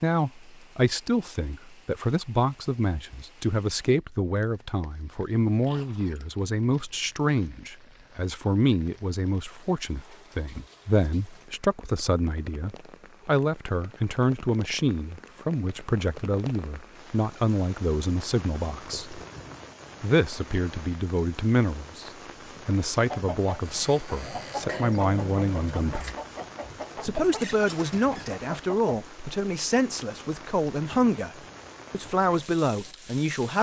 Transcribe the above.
Now, I still think that for this box of matches to have escaped the wear of time for immemorial years was a most strange, as for me it was a most fortunate thing. Then, struck with a sudden idea, I left her and turned to a machine from which projected a lever, not unlike those in the signal box. This appeared to be devoted to minerals, and the sight of a block of sulphur set my mind running on gunpowder. Suppose the bird was not dead after all, but only senseless with cold and hunger. Those flowers below, and you shall have